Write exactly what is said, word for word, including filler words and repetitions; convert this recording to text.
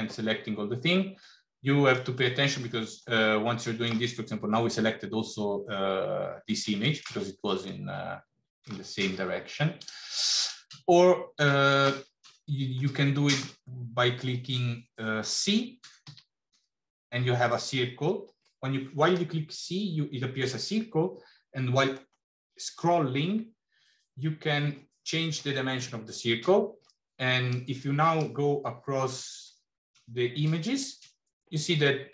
and selecting all the thing. You have to pay attention because uh, once you're doing this, for example, now we selected also uh, this image because it was in, uh, in the same direction. Or uh, you, you can do it by clicking uh, C, and you have a circle. When you, while you click C, you, it appears a circle, and while scrolling, you can change the dimension of the circle. And if you now go across the images, you see that